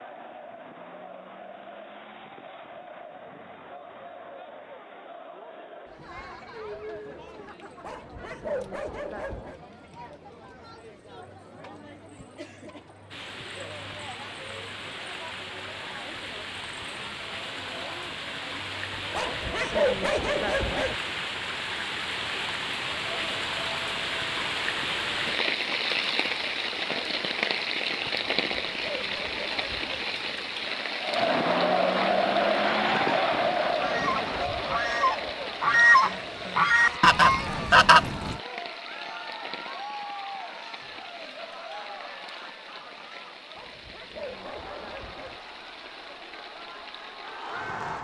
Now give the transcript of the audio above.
(no speech)